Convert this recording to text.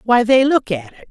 while they look at it.